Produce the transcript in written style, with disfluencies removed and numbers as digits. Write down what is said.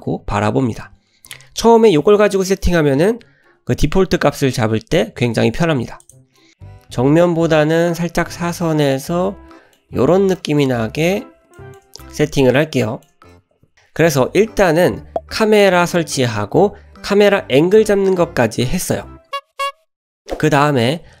잡고 바라봅니다. 처음에 이걸 가지고 세팅하면은 그 디폴트 값을 잡을 때 굉장히 편합니다. 정면보다는 살짝 사선에서 이런 느낌이 나게 세팅을 할게요. 그래서 일단은 카메라 설치하고 카메라 앵글 잡는 것까지 했어요. 그 다음에